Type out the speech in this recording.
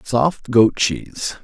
Soft goat cheese.